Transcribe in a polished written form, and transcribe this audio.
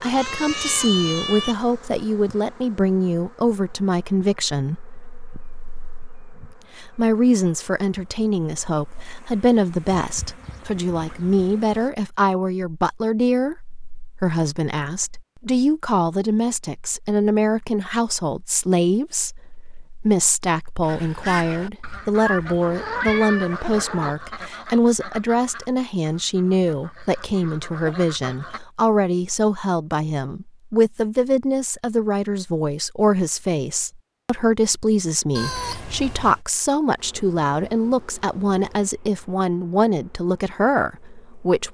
I had come to see you with the hope that you would let me bring you over to my conviction. My reasons for entertaining this hope had been of the best. Could you like me better if I were your butler, dear? Her husband asked. Do you call the domestics in an American household slaves? Miss Stackpole inquired. The letter bore the London postmark and was addressed in a hand she knew, that came into her vision, already so held by him, with the vividness of the writer's voice or his face. What her displeases me. She talks so much too loud and looks at one as if one wanted to look at her, which